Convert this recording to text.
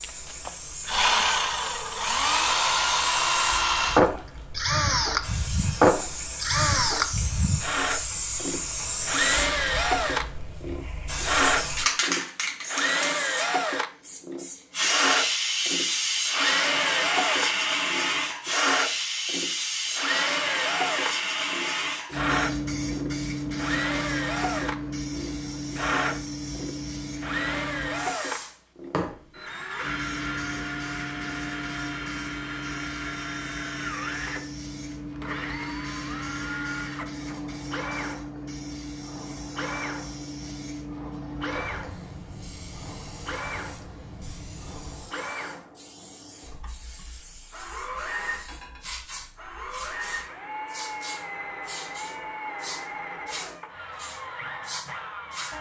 (no speech)